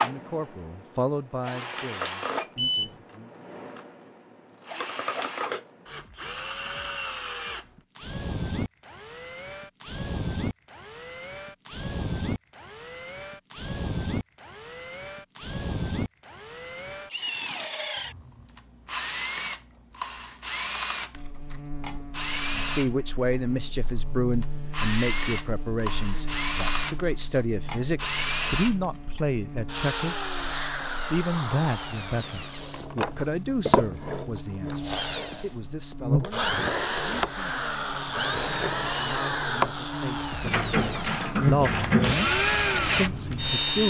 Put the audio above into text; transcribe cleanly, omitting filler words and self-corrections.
and the corporal, followed by Bill, entered the room. See which way the mischief is brewing and make your preparations. That's the great study of physics. Could you not play at checkers? Even that were better. What could I do, sir? Was the answer. It was this fellow. Love sinks into